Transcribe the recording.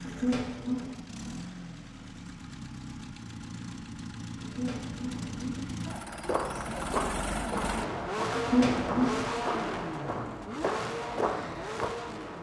(no speech)